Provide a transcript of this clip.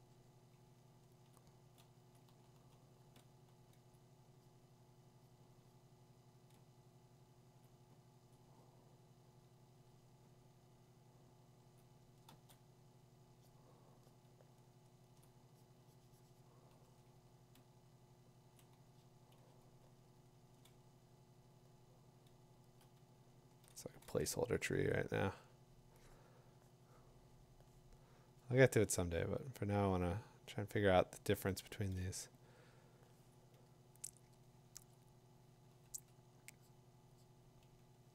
It's like a placeholder tree right now. I'll get to it someday, but for now I want to try and figure out the difference between these.